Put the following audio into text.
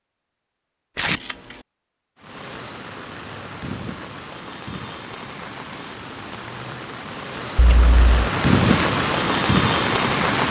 (no speech)